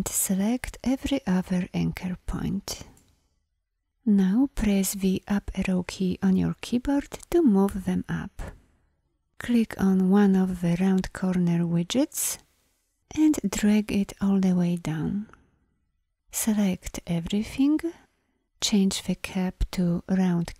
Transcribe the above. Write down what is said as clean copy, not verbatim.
Select every other anchor point. Now press the up arrow key on your keyboard to move them up. Click on one of the round corner widgets and drag it all the way down. Select everything, change the cap to round